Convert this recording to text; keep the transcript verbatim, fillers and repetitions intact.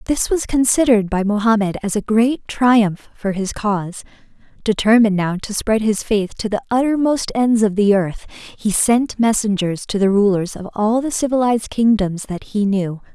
This was considered by Muhammad as a great triumph for his cause. Determined now to spread his faith to the uttermost ends of the earth, he sent messengers to the rulers of all the civilized kingdoms that he knew.